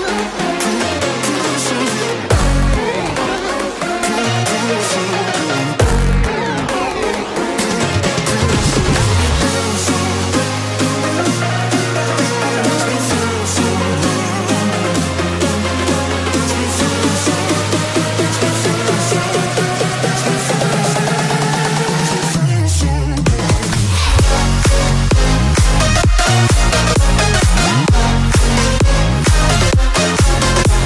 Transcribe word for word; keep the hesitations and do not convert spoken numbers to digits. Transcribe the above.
(no speech)